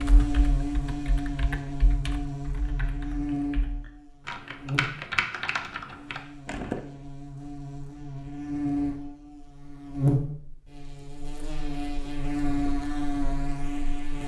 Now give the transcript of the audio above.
(no speech)